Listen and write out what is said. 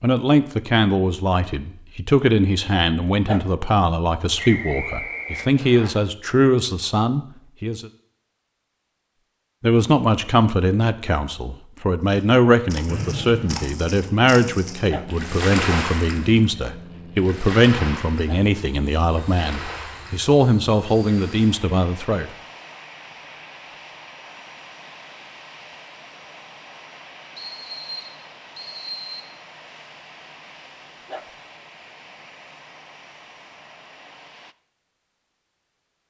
When at length the candle was lighted, he took it in his hand and went into the parlour like a sleepwalker. "You think he is as true as the sun? There was not much comfort in that counsel, for it made no reckoning with the certainty that if marriage with Kate would prevent him from being Deemster, it would prevent him from being anything in the Isle of Man. He saw himself holding the Deemster by the throat.